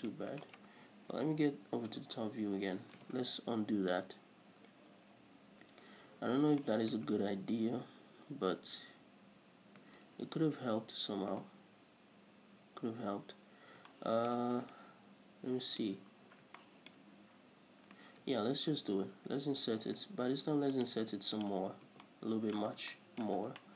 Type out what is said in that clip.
too bad. But let me get over to the top view again. Let's undo that. I don't know if that is a good idea, but it could have helped somehow. Could have helped. Let me see. Yeah, let's just do it. Let's insert it. By this time, let's insert it some more. A little bit much more.